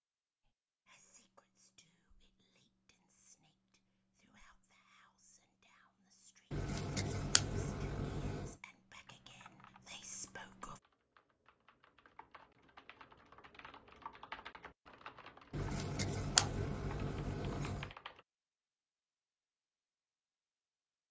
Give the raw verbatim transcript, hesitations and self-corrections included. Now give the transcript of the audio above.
As secrets do, it leaked and sneaked throughout the house and down the street. Upstairs and back again, they spoke of